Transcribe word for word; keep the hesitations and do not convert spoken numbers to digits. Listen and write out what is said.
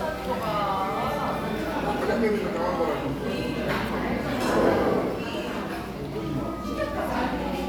(no speech)